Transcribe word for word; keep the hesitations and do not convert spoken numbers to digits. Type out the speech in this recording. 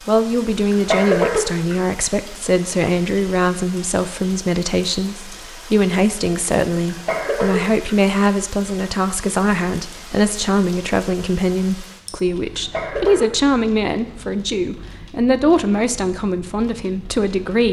Well, you'll be doing the journey next, Tony, I expect, said Sir Andrew, rousing himself from his meditations. You and Hastings, certainly, and I hope you may have as pleasant a task as I had, and as charming a travelling companion. Clear Witch. But he's a charming man, for a Jew, and the daughter most uncommon fond of him, to a degree